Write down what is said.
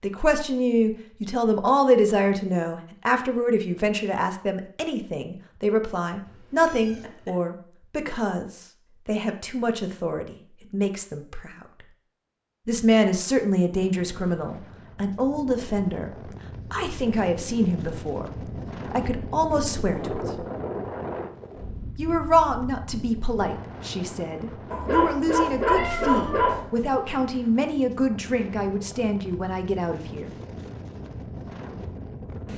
They question you, you tell them all they desire to know, and afterward, if you venture to ask them anything, they reply, nothing, or because. They have too much authority. It makes them proud. This man is certainly a dangerous criminal, an old offender. I think I have seen him before. I could almost swear to it. You are wrong not to be polite, she said. You are losing a good fee. Without counting many a good drink I would stand you when I get out of here.